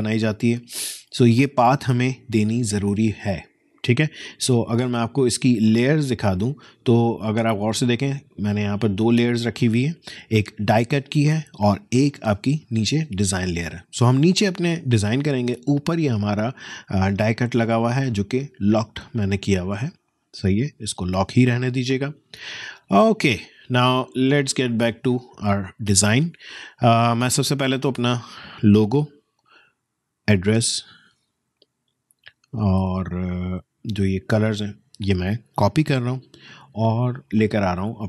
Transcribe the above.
बनाई जाती है। सो ये पाथ हमें देनी ज़रूरी है, ठीक है। सो अगर मैं आपको इसकी लेयर्स दिखा दूं तो अगर आप गौर से देखें, मैंने यहाँ पर 2 लेयर्स रखी हुई है, एक डाई कट की है और एक आपकी नीचे डिज़ाइन लेयर है। सो हम नीचे अपने डिज़ाइन करेंगे, ऊपर ये हमारा डाई कट लगा हुआ है जो कि लॉक्ड मैंने किया हुआ है, सही है, इसको लॉक ही रहने दीजिएगा। Okay, now let's get back to our design. मैं सबसे पहले तो अपना लोगो, एड्रेस और जो ये कलर्स हैं ये मैं कॉपी कर रहा हूँ और लेकर आ रहा हूँ